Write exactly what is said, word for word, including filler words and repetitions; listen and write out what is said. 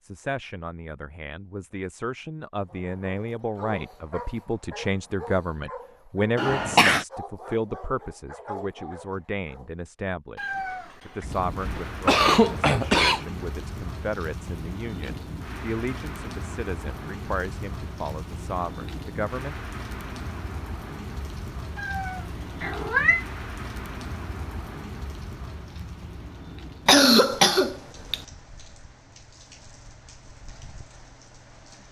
Secession, on the other hand, was the assertion of the inalienable right of a people to change their government whenever it ceased to fulfill the purposes for which it was ordained and established. If the sovereign withdraws association with its confederates in the Union, the allegiance of the citizen requires him to follow the sovereign. The government